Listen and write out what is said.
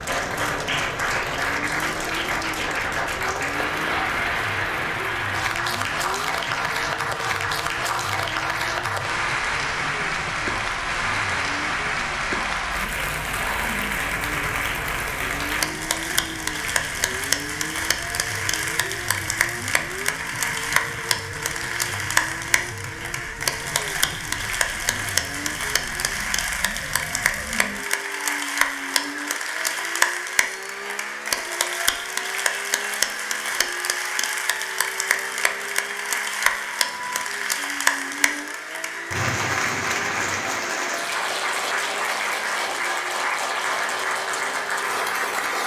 (no speech)